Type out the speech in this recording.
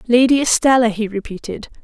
"Lady Estella," he repeated,